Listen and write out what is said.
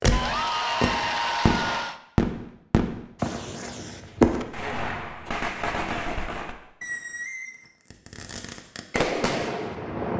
(no speech)